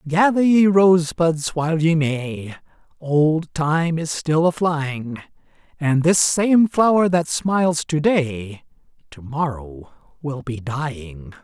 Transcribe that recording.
Gather ye rosebuds while ye may, old time is still a-flying, and this same flower that smiles today, tomorrow will be dying.